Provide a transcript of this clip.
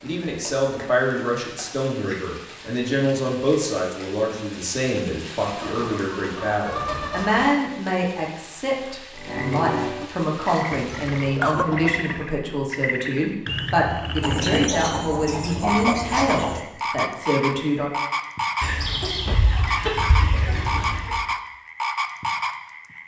It even excelled the fiery rush at Stone River, and the generals on both sides were largely the same that had fought the earlier great battle. A man may accept life from a conquering enemy on condition of perpetual servitude, but it is very doubtful whether he can entail that servitude on...